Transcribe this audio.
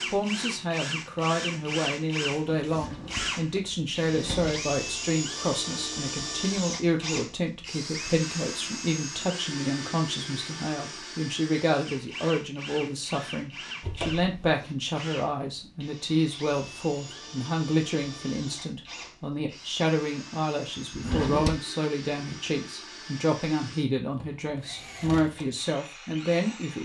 Poor Mrs. Hale, who cried in her way nearly all day long, and Dixon showed her sorrow by extreme crossness and a continual irritable attempt to keep her petticoats from even touching the unconscious Mr. Hale, whom she regarded as the origin of all this suffering. She leant back and shut her eyes, and the tears welled forth and hung glittering for an instant on the shuddering eyelashes before rolling slowly down her cheeks and dropping unheeded on her dress. More for yourself, and then, if